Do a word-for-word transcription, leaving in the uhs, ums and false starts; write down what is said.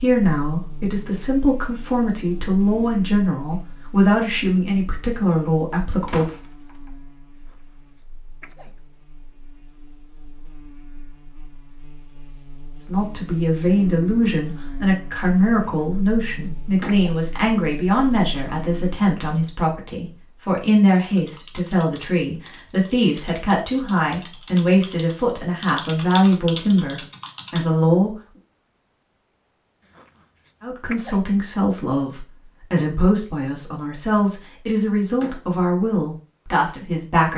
Here now it is the simple conformity to law in general, without assuming any particular law applicable to not to be a vain delusion and a chimerical notion. McLean was angry beyond measure at this attempt on his property, for in their haste to fell the tree, the thieves had cut too high and wasted a foot and a half of valuable timber. As a law, without consulting self-love, as imposed by us on ourselves, it is a result of our will. Disgust of his backer